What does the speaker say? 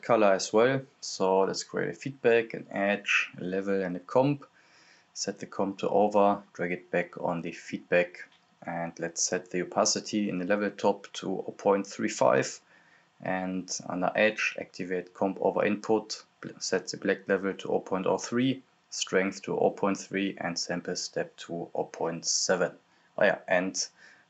color as well. So let's create a feedback, an edge, a level and a comp. Set the comp to over, drag it back on the feedback, and let's set the opacity in the level top to 0.35, and under edge activate comp over input, set the black level to 0.03, strength to 0.3 and sample step to 0.7. And